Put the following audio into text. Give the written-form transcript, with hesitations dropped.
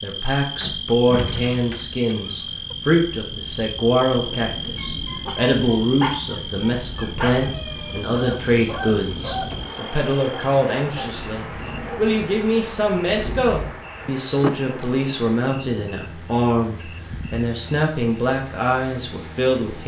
Their packs bore tanned skins, fruit of the saguaro cactus, edible roots of the mescal plant, and other trade goods. The peddler called anxiously, "Will you give me some mescal?" These soldier police were mounted and armed, and their snapping black eyes were filled with